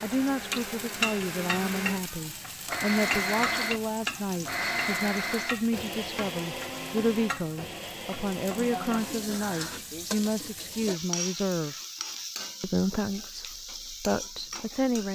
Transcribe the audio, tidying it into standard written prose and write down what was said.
I do not scruple to tell you that I am unhappy, and that the watch of the last night has not assisted me to discover Ludovico. Upon every occurrence of the night, you must excuse my reserve. Thanks, but at any rate,